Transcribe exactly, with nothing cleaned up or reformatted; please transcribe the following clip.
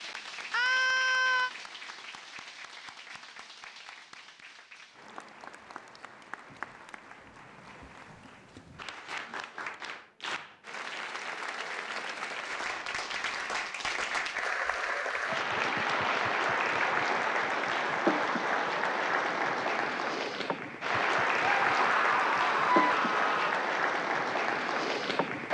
(no speech)